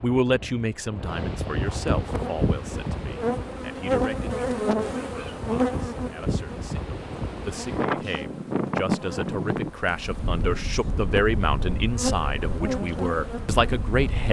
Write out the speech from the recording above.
We will let you make some diamonds for yourself, Falwell said to me, and he directed me to the at a certain signal. The signal came just as a terrific crash of thunder shook the very mountain inside of which we were. It was like a great